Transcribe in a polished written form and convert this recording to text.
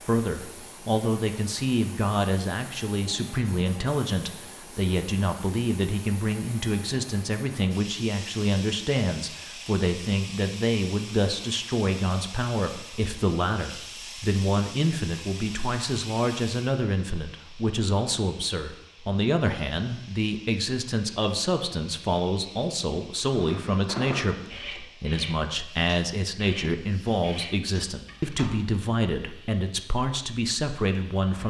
Further, although they conceive God as actually supremely intelligent, they yet do not believe that he can bring into existence everything which he actually understands, for they think that they would thus destroy God's power. If the latter, then one infinite will be twice as large as another infinite, which is also absurd. On the other hand, the existence of substance follows also solely from its nature, inasmuch as its nature involves existence. If to be divided, and its parts to be separated one from